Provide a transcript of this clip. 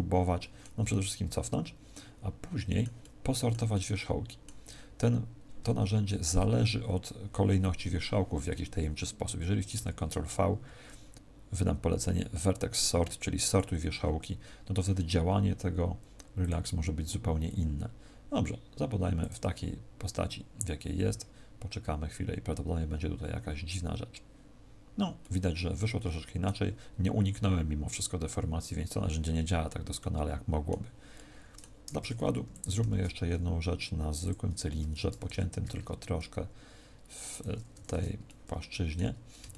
próbować, no przede wszystkim cofnąć, a później posortować wierzchołki. To narzędzie zależy od kolejności wierzchołków w jakiś tajemniczy sposób. Jeżeli wcisnę Ctrl V, wydam polecenie Vertex Sort, czyli sortuj wierzchołki, no to wtedy działanie tego Relax może być zupełnie inne. Dobrze, zapodajmy w takiej postaci, w jakiej jest, poczekamy chwilę i prawdopodobnie będzie tutaj jakaś dziwna rzecz. No, widać, że wyszło troszeczkę inaczej, nie uniknąłem mimo wszystko deformacji, więc to narzędzie nie działa tak doskonale, jak mogłoby. Dla przykładu zróbmy jeszcze jedną rzecz na zwykłym cylindrze, pociętym tylko troszkę w tej płaszczyźnie.